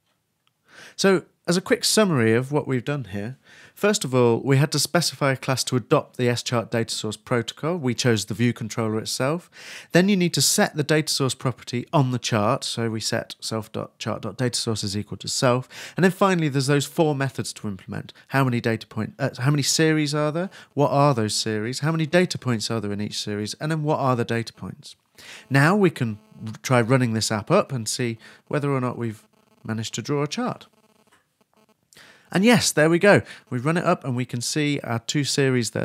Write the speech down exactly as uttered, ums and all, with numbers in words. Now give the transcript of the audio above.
So, as a quick summary of what we've done here, first of all, we had to specify a class to adopt the schart data source protocol. We chose the view controller itself. Then you need to set the data source property on the chart. So we set self.chart.dataSource is equal to self. And then finally, there's those four methods to implement. How many data point, uh, how many series are there? What are those series? How many data points are there in each series? And then what are the data points? Now we can try running this app up and see whether or not we've managed to draw a chart. And yes, there we go. We run it up and we can see our two series there.